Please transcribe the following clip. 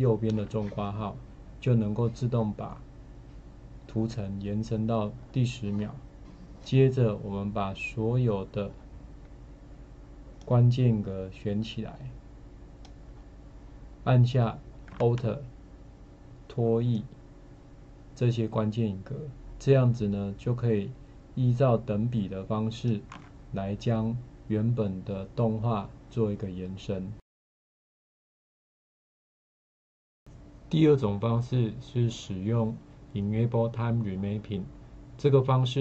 右边的纵括号，就能够自动把图层延伸到第10秒。接着我们把所有的关键格选起来，按下 Alt 拖曳这些关键格，这样子呢就可以依照等比的方式来将原本的动画做一个延伸。第二种方式是使用 Enable Time Remapping， 这个方式